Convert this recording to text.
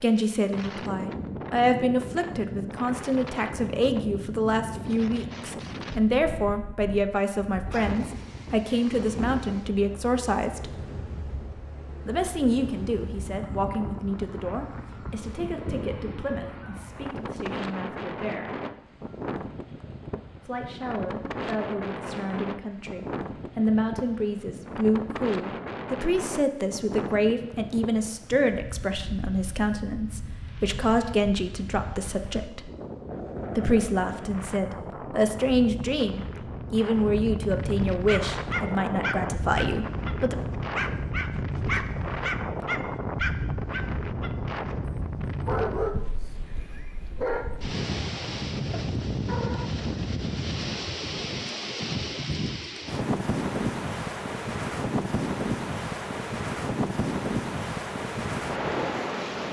Genji said in reply. I have been afflicted with constant attacks of ague for the last few weeks, and therefore, by the advice of my friends, I came to this mountain to be exorcised. The best thing you can do, he said, walking with me to the door, is to take a ticket to Plymouth and speak to the station master there. Slight shower fell over the surrounding country, and the mountain breezes blew cool. The priest said this with a grave and even a stern expression on his countenance, which caused Genji to drop the subject. The priest laughed and said, A strange dream. Even were you to obtain your wish, it might not gratify you. But